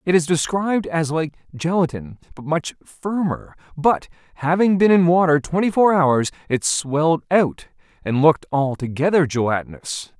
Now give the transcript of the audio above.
It is described as like gelatin, but much firmer. But having been in water 24 hours, it swelled out and looked altogether gelatinous.